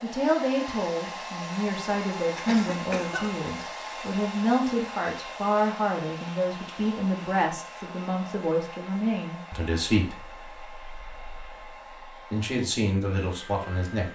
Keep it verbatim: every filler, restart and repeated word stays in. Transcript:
The tale they told, and the mere sight of their trembling old tears, would have melted hearts far harder than those which beat in the breasts of the monks of Oyster le Main. At his feet. Then she had seen the little spot on his neck